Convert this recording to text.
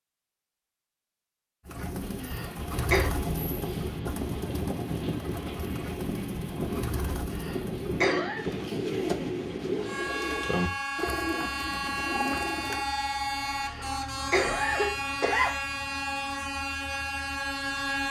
(no speech)